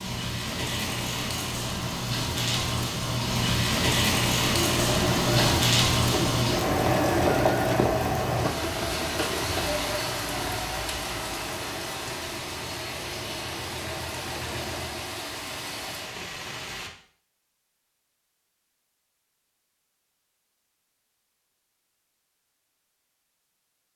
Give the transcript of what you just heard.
(no speech)